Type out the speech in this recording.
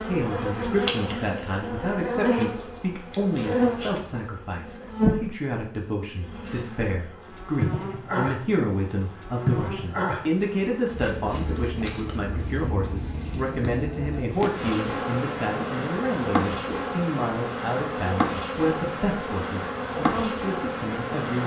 Tales or descriptions of that time, without exception, speak only of self-sacrifice, patriotic devotion, despair, grief, and the heroism of the Russians. Indicated the stud farms at which Nicholas might procure horses, recommended to him a horse dealer in the saddle in Miranda, 15 miles out of town, who had the best horses, and promised to assist him in every